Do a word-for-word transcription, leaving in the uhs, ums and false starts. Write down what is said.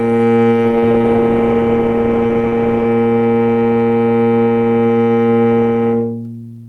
(no speech)